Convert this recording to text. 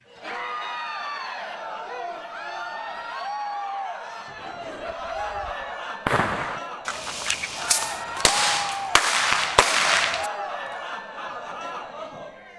(no speech)